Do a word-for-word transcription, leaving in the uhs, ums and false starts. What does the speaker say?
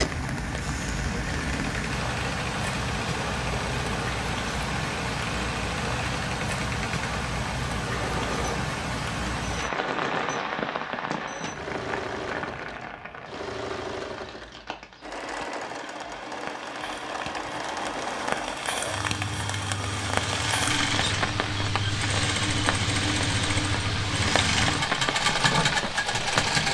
(no speech)